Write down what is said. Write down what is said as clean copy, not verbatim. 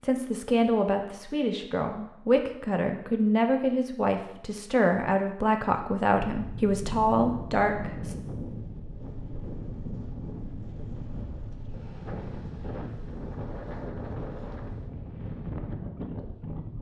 Since the scandal about the Swedish girl, Wick Cutter could never get his wife to stir out of Black Hawk without him. He was tall, dark,